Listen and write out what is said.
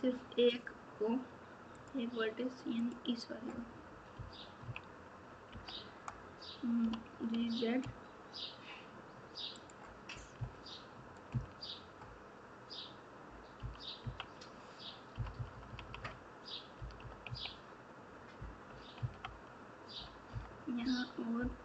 सिर्फ एक वर्टेक्स यानी इस वाले को z यहाँ और